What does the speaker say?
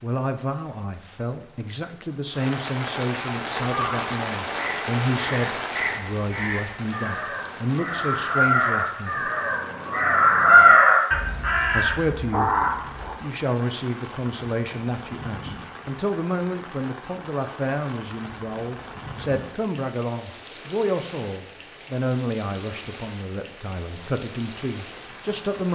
Well, I vow I felt exactly the same sensation at sight of that man when he said, "Why do you ask me that?" and looked so strangely at me. I swear to you, you shall receive the consolation that you ask, until the moment when the Comte de la Fere, resumed Raoul, said, "Come, Bragelonne, draw your sword." Then only I rushed upon the reptile and cut it in two, just at the